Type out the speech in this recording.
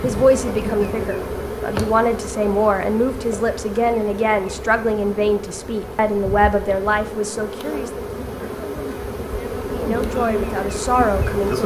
His voice had become thicker, but he wanted to say more, and moved his lips again and again, struggling in vain to speak. In the web of their life was so curious that no joy without a sorrow coming to